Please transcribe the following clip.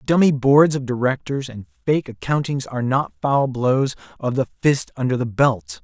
Dummy boards of directors and fake accountings are not foul blows of the fist under the belt.